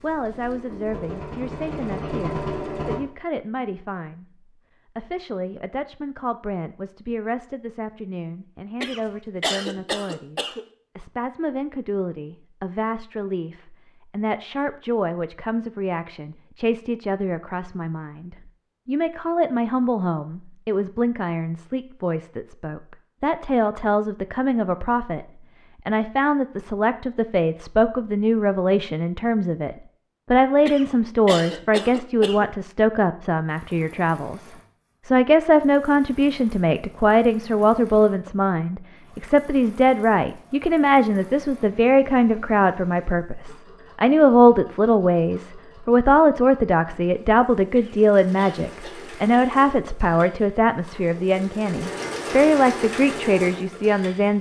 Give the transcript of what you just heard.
Well, as I was observing, you're safe enough here, but you've cut it mighty fine. Officially, a Dutchman called Brent was to be arrested this afternoon and handed over to the German authorities. A spasm of incredulity, a vast relief, and that sharp joy which comes of reaction chased each other across my mind. You may call it my humble home. It was Blenkiron's sleek voice that spoke. That tale tells of the coming of a prophet, and I found that the select of the faith spoke of the new revelation in terms of it. But I've laid in some stores, for I guessed you would want to stoke up some after your travels. So I guess I've no contribution to make to quieting Sir Walter Bullivant's mind, except that he's dead right. You can imagine that this was the very kind of crowd for my purpose. I knew of old its little ways, for with all its orthodoxy it dabbled a good deal in magic, and owed half its power to its atmosphere of the uncanny, very like the Greek traders you see on the Zanzibar